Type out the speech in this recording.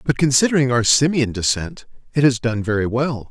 But considering our simian descent, it has done very well.